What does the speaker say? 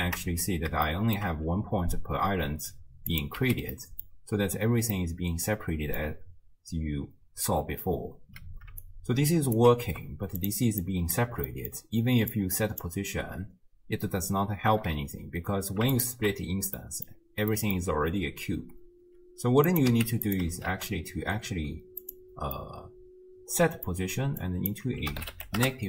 actually see that I only have 1 point per island being created, so that everything is being separated as you saw before. So this is working, but this is being separated. Even if you set position, it does not help anything, because when you split the instance, everything is already a cube. So what you need to do is actually set position and into a